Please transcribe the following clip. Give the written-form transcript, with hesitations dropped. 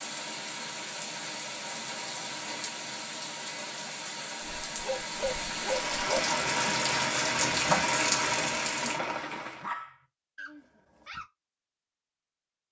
(no speech)